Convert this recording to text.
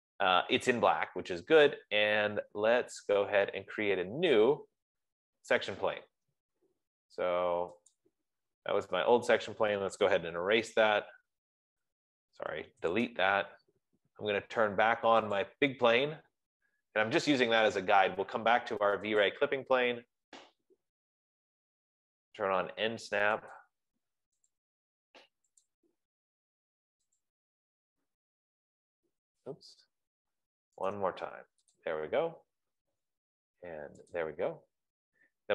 It's in black, which is good. And let's go ahead and create a new section plane. So that was my old section plane. Let's go ahead and erase that. Sorry, delete that. I'm going to turn back on my big plane. And I'm just using that as a guide. We'll come back to our V-Ray clipping plane. Turn on end snap. Oops. One more time. There we go. And there we go.